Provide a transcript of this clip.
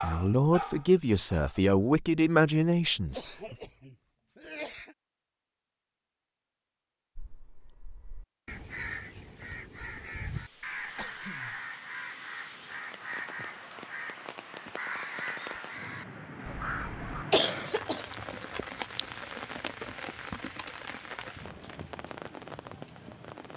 Our Lord forgive you, sir, for your wicked imaginations.